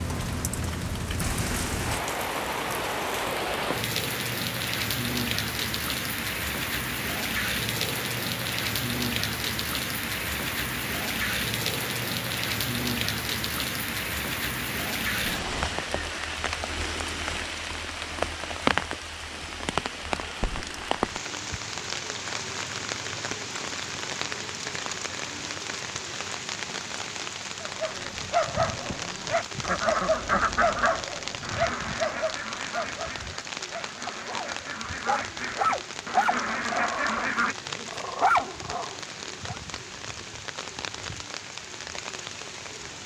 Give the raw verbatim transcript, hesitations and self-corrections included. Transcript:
(no speech)